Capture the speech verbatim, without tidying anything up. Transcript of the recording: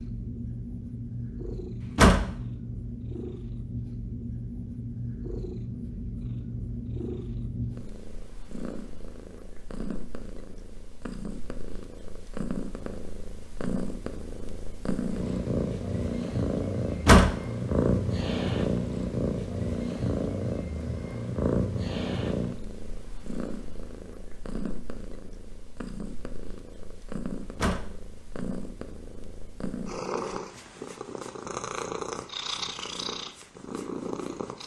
(no speech)